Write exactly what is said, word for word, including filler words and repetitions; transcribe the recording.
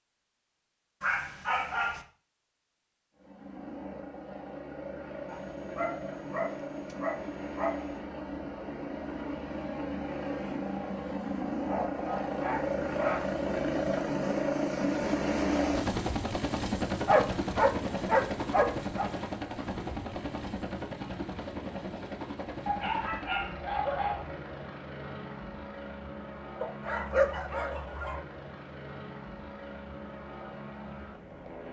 (no speech)